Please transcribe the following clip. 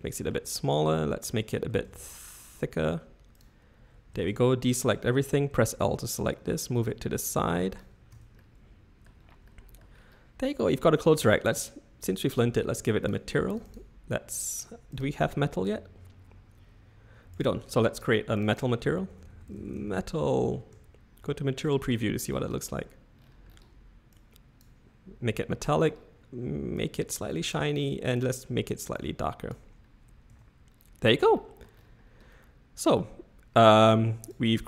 Makes it a bit smaller. Let's make it a bit thicker. There we go. Deselect everything. Press L to select this. Move it to the side. There you go. You've got a clothes rack. Since we've learned it, let's give it a material. Do we have metal yet? We don't. So let's create a metal material. Metal. Go to material preview to see what it looks like. Make it metallic. Make it slightly shiny, and let's make it slightly darker. There you go. So we've